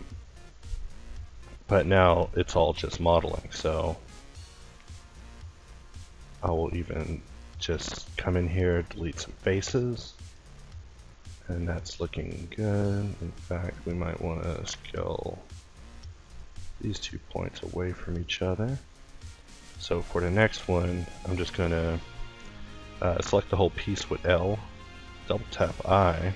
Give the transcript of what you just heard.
But now it's all just modeling, so I will even just come in here, delete some faces, and that's looking good. In fact, we might want to scale these 2 points away from each other. So for the next one, I'm just going to select the whole piece with L, double tap I,